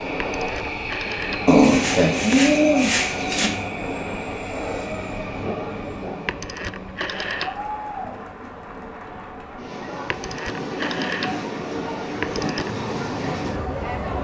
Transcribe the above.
Okay.